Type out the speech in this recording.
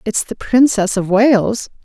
It's the Princess of Wales.